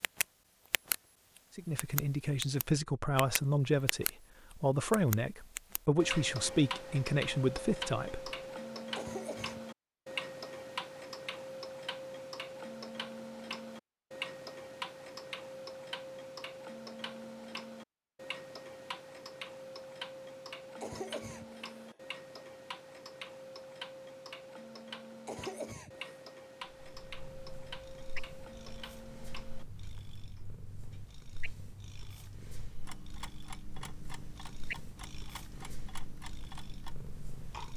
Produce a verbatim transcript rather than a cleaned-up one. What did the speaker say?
significant indications of physical prowess and longevity, while the frail neck, of which we shall speak in connection with the fifth type,